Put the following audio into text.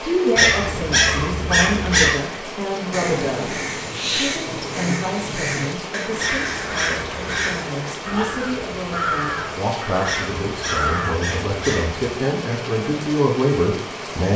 Pierre Oxensen is Bonnie Underwood and Robideau, President and Vice President of the Scripps College of Enchanters in the city of Orlando. Walk past to the big stone where the elected are tipped in after a good deal of labor.